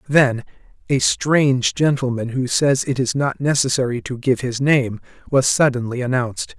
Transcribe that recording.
Then, a strange gentleman who says it is not necessary to give his name was suddenly announced.